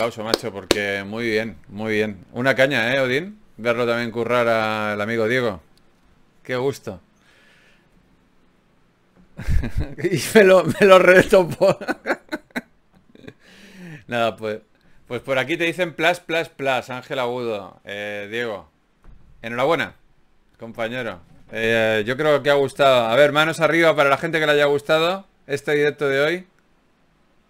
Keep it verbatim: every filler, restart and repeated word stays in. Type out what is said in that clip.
Aplauso, macho, porque muy bien, muy bien. Una caña, ¿eh, Odín? Verlo también currar al amigo Diego. Qué gusto. Y me lo, me lo retopó. Nada, pues Pues por aquí te dicen plus, plus, plus, Ángel Agudo. eh, Diego, enhorabuena, compañero. eh, Yo creo que ha gustado. A ver, manos arriba para la gente que le haya gustado este directo de hoy.